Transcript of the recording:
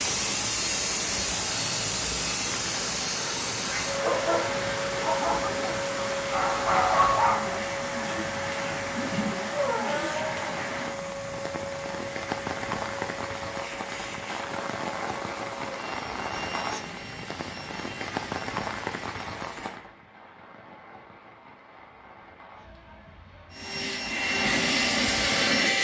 (no speech)